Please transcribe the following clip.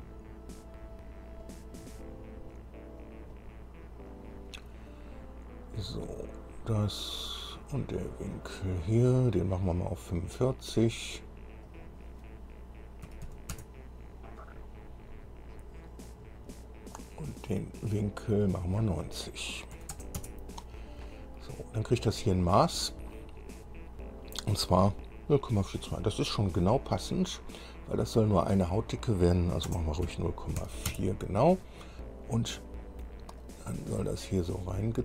So, das und der Winkel hier, den machen wir mal auf 45. Und den Winkel machen wir 90. So, dann kriegt das hier ein Maß. Und zwar 0,42. Das ist schon genau passend, weil das soll nur eine Hautdicke werden. Also machen wir ruhig 0,4 genau. Und dann soll das hier so reingezogen